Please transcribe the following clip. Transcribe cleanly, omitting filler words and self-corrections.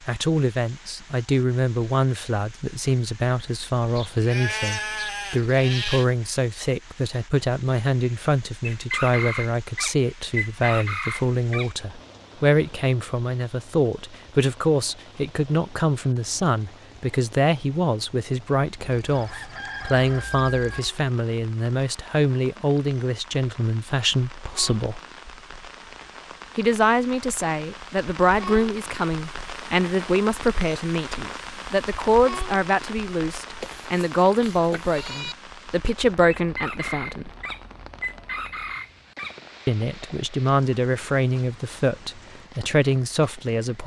At all events, I do remember one flood that seems about as far off as anything. The rain pouring so thick that I put out my hand in front of me to try whether I could see it through the veil of the falling water. Where it came from I never thought, but of course it could not come from the sun, because there he was with his bright coat off, playing the father of his family in the most homely Old English gentleman fashion possible. He desires me to say that the bridegroom is coming, and that we must prepare to meet him, that the cords are about to be loosed, and the golden bowl broken, the pitcher broken at the fountain. In it, which demanded a refraining of the foot, a treading softly as a